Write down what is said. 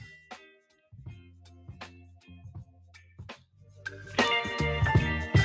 (no speech)